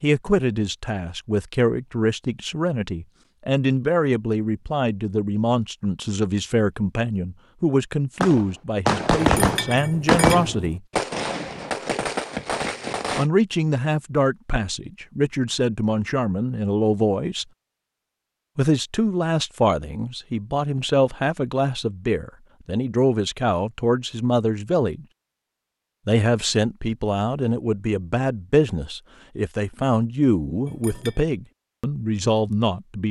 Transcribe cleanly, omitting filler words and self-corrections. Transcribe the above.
He acquitted his task with characteristic serenity, and invariably replied to the remonstrances of his fair companion, who was confused by his patience and generosity. On reaching the half-dark passage, Richard said to Moncharmin in a low voice, "With his 2 last farthings he bought himself half a glass of beer. Then he drove his cow towards his mother's village. They have sent people out, and it would be a bad business if they found you with the pig." Resolved not to be